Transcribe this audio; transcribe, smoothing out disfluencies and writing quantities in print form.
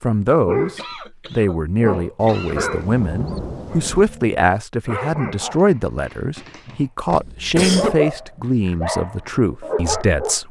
From those, they were nearly always the women, who swiftly asked if he hadn't destroyed the letters, he caught shame-faced gleams of the truth. These debts